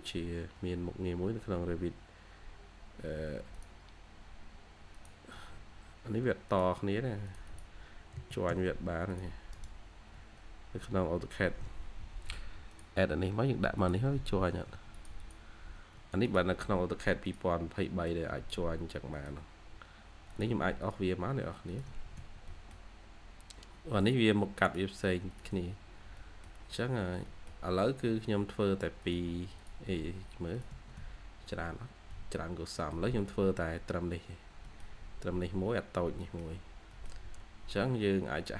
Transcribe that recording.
chỉ miền một nghề muối trong Revit anh ấy việc to này này cho anh việc bán này trong AutoCAD add anh ấy mấy những đại mà này hơi cho anh ấy bạn là trong AutoCAD people phải bay để anh cho anh chẳng mà nếu như anh off về má này và nếu về một cặp yêu xây này chắc là ở lỡ cứ nhâm phơ tại vì mới chán của sầm lấy nhâm phơ tại trầm này mối ạt tội như mùi chắc như ai chả